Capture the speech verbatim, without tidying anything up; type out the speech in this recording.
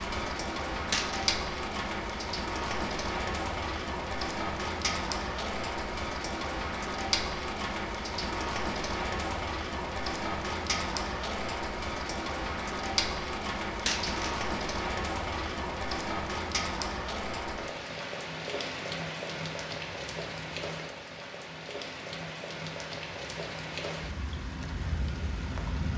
(no speech)